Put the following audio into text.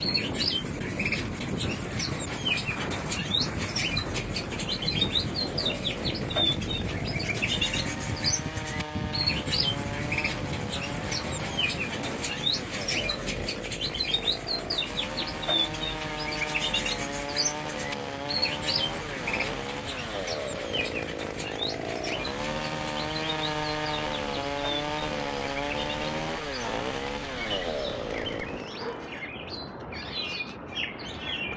(no speech)